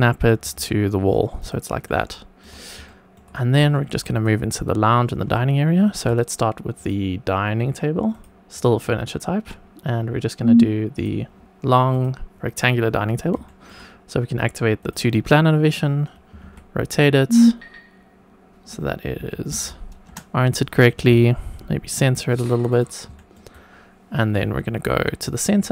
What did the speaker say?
snap it to the wall, so it's like that. And then we're just going to move into the lounge and the dining area. So let's start with the dining table, still a furniture type, and we're just going to do the long rectangular dining table. So we can activate the 2D plan innovation, rotate it so that it is oriented correctly, maybe center it a little bit, and then we're going to go to the center.